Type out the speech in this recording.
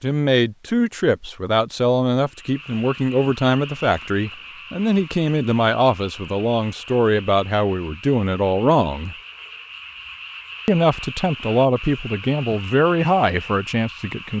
Jim made 2 trips without selling enough to keep him working overtime at the factory, and then he came into my office with a long story about how we were doing it all wrong. Enough to tempt a lot of people to gamble very high for a chance to get